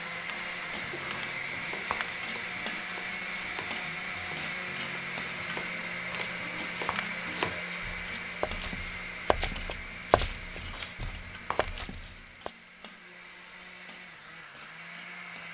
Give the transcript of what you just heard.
(no speech)